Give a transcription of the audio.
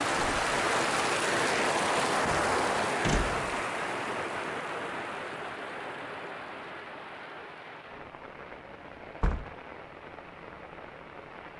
(no speech)